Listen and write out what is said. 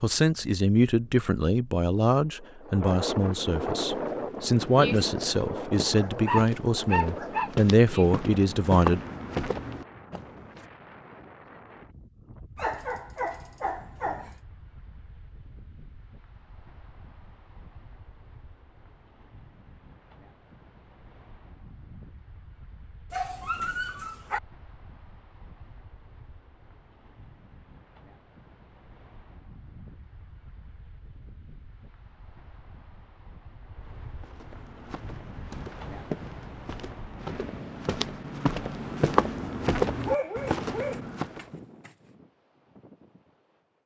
for sense is immuted differently by a large and by a small surface. Since whiteness itself is said to be great or small, and therefore it is divided.